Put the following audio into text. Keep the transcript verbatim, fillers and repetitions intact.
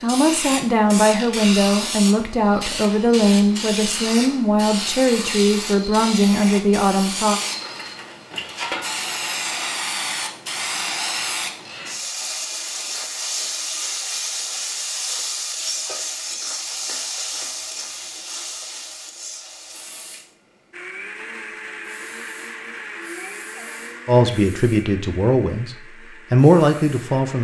Alma sat down by her window and looked out over the lane where the slim, wild cherry trees were bronzing under the autumn frost. Falls be attributed to whirlwinds, and more likely to fall from